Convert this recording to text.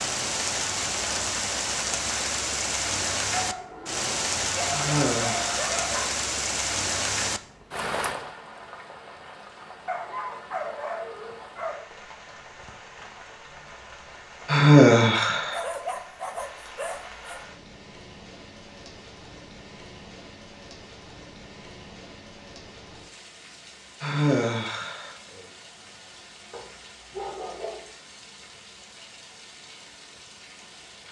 (no speech)